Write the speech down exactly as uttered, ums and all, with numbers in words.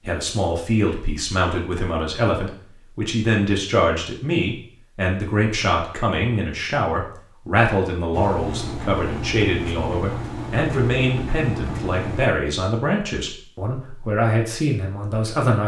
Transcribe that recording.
He had a small field piece mounted with him on his elephant, which he then discharged at me, and the grape shot coming in a shower, rattled in the laurels that covered and shaded me all over, and remained pendant like berries on the branches. One where I had seen him on those other nights